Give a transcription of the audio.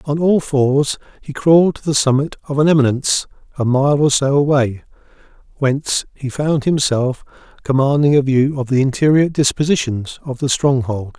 On all fours he crawled to the summit of an eminence a mile or so away, whence he found himself commanding a view of the interior dispositions of the stronghold.